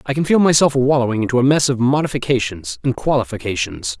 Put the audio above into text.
I can feel myself wallowing into a mess of modifications and qualifications.